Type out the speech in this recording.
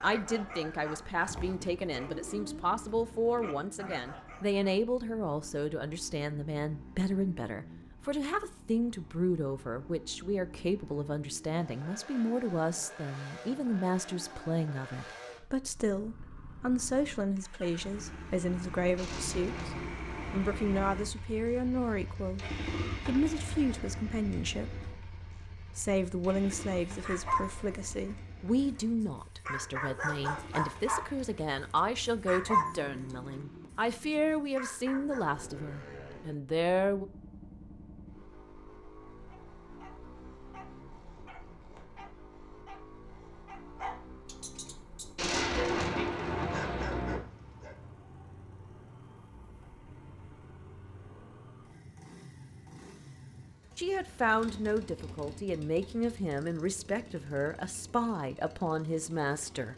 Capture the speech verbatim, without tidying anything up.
I did think I was past being taken in, but it seems possible for once again. They enabled her also to understand the man better and better, for to have a thing to brood over, which we are capable of understanding, must be more to us than even the master's playing of it. But still, unsocial in his pleasures, as in his graver pursuits, and brooking neither superior nor equal, he admitted few to his companionship, save the willing slaves of his profligacy. We do not, Mister Redmayne, and if this occurs again, I shall go to Durnmelling. I fear we have seen the last of her, and there... She had found no difficulty in making of him, in respect of her, a spy upon his master.